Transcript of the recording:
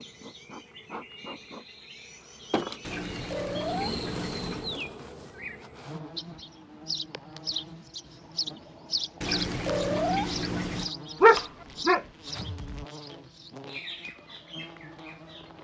(no speech)